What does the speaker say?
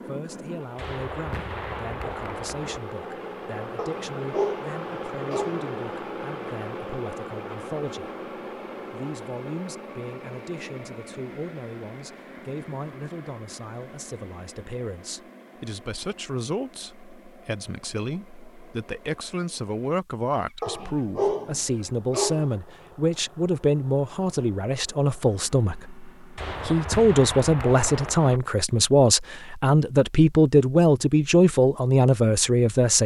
First he allowed me a grammar, then a conversation book, then a dictionary, then a prose reading book, and then a poetical anthology. These volumes, being an addition to the 2 ordinary ones, gave my little domicile a civilized appearance. It is by such results, adds McSilly, that the excellence of a work of art is proved. A seasonable sermon, which would have been more heartily relished on a full stomach. He told us what a blessed time Christmas was, and that people did well to be joyful on the anniversary of their